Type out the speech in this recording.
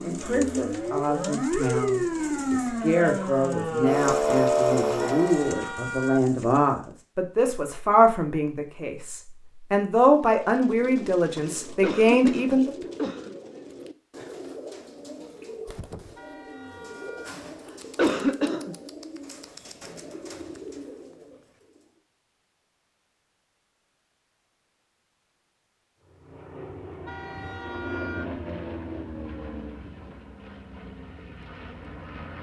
And Princess Osmond's found the Scarecrow was now absolute ruler of the land of Oz. But this was far from being the case. And though by unwearied diligence they gained even